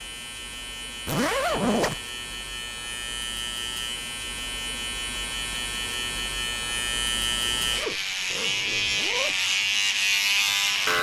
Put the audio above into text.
(no speech)